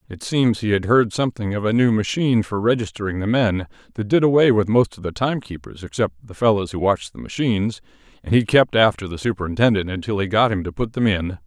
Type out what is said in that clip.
It seems he had heard something of a new machine for registering the men that did away with most of the timekeepers except the fellows who watched the machines, and he'd kept after the superintendent until he got him to put them in.